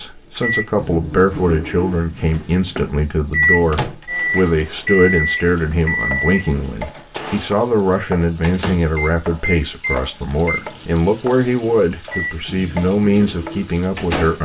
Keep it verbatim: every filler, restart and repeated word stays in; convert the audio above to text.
since a couple of barefooted children came instantly to the door, where they stood and stared at him unblinkingly. He saw the Russian advancing at a rapid pace across the moor, and look where he would, could perceive no means of keeping up with her